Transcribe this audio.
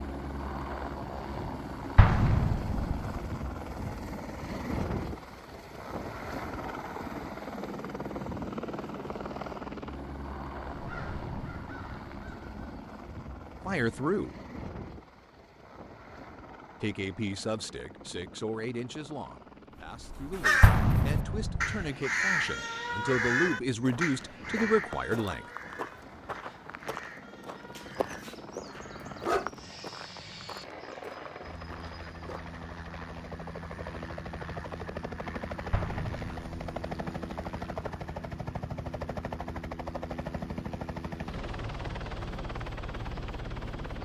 Fire through. Take a piece of stick 6 or 8 inches long, pass through the loop, and twist tourniquet fashion until the loop is reduced to the required length.